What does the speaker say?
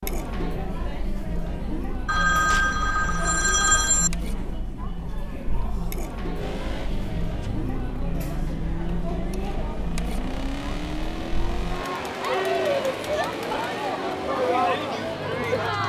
(no speech)